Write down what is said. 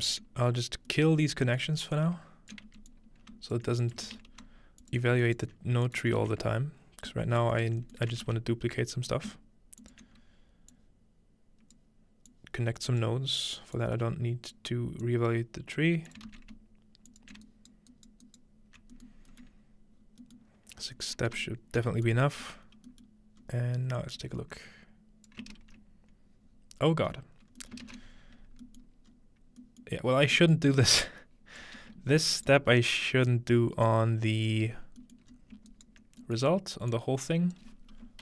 I'll just kill these connections for now, so it doesn't evaluate the node tree all the time, because right now I just want to duplicate some stuff. Connect some nodes. For that I don't need to reevaluate the tree. 6 steps should definitely be enough. And now let's take a look. Oh god. Yeah, well, I shouldn't do this. This step I shouldn't do on the result, on the whole thing.